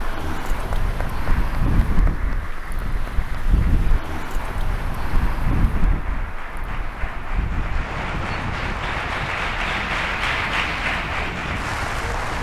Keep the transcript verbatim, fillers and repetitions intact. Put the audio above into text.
(no speech)